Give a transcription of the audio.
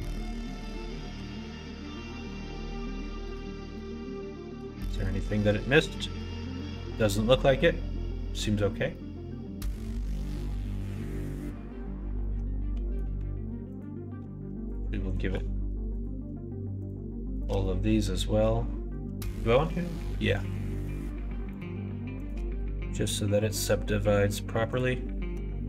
Is there anything that it missed? Doesn't look like it. Seems okay. We will give it all of these as well. Do I want to? Yeah. Just so that it subdivides properly.